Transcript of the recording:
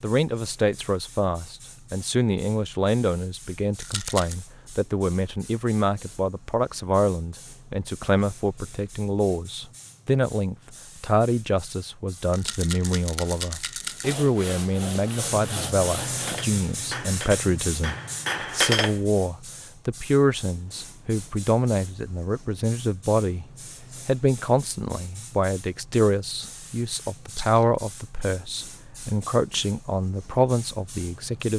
The rent of estates rose fast, and soon the English landowners began to complain that they were met in every market by the products of Ireland, and to clamour for protecting laws. Then at length, tardy justice was done to the memory of Oliver. Everywhere men magnified his valour, genius, and patriotism. Civil war, the Puritans, who predominated in the representative body, had been constantly, by a dexterous use of the power of the purse, encroaching on the province of the executive